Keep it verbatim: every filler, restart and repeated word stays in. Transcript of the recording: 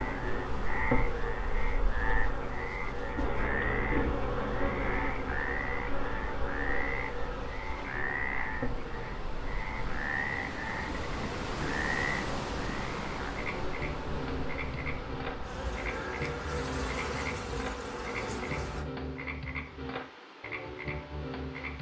(no speech)